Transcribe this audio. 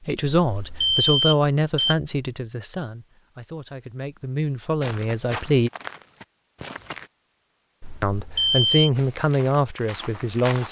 It was odd that although I never fancied it of the sun, I thought I could make the moon follow me as I pleased. And seeing him coming after us with his long